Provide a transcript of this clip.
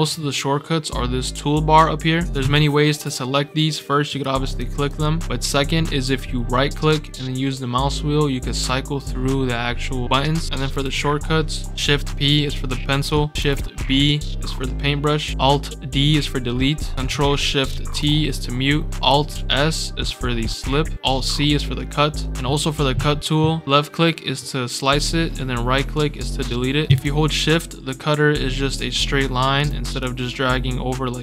Most of the shortcuts are this toolbar up here. There's many ways to select these. First, you could obviously click them, but second is if you right click and then use the mouse wheel, you could cycle through the actual buttons. And then for the shortcuts, Shift P is for the pencil, Shift B is for the paintbrush, Alt D is for delete, Control Shift T is to mute, Alt S is for the slip, Alt C is for the cut. And also for the cut tool, left click is to slice it and then right click is to delete it. If you hold Shift, the cutter is just a straight line instead of just dragging over like